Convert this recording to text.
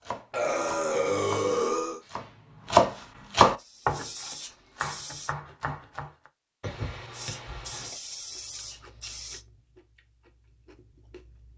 (no speech)